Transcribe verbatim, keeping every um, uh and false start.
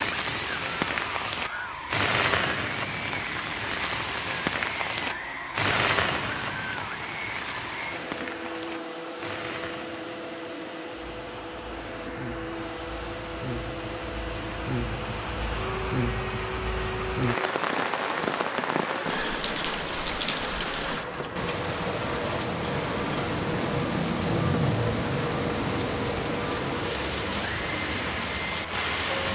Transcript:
(no speech)